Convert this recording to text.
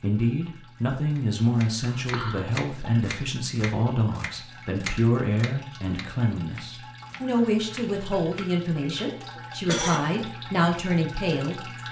Indeed, nothing is more essential to the health and efficiency of all dogs than pure air and cleanliness. No wish to withhold the information, she replied, now turning pale.